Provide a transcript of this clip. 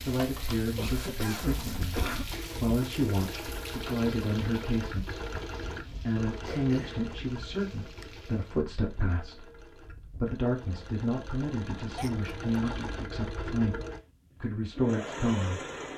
To light a tear, mother prepared Christmas, while as she walked, it glided under her casement, and at the same instant she was certain that a footstep passed, but the darkness did not permit her to distinguish any object except the flame that could restore its tone.